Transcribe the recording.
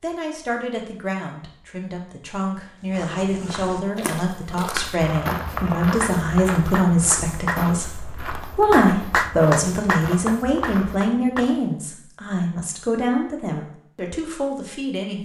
Then I started at the ground, trimmed up the trunk near the height of the shoulder, and left the top spreading. He rubbed his eyes and put on his spectacles. Why, those are the ladies in waiting playing their games. I must go down to them. They're too full to feed anything.